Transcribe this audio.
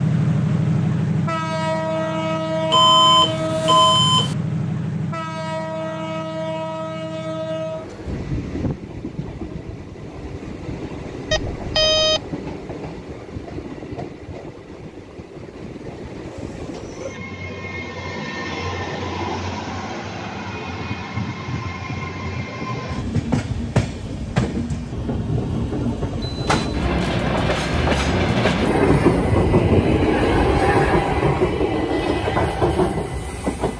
(no speech)